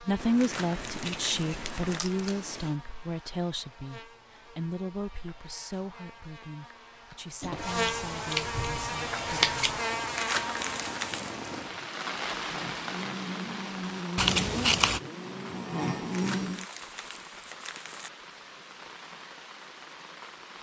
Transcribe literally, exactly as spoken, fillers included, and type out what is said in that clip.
Nothing was left to each sheep but a wee little stump where a tail should be, and Little Bo Peep was so heartbroken that she sat down sobbing and sobbed bitterly.